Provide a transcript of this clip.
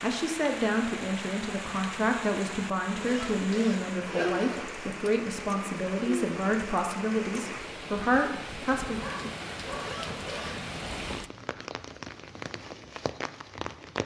As she sat down to enter into the contract that was to bind her to a new and wonderful life with great responsibilities and large possibilities, her heart palpitated.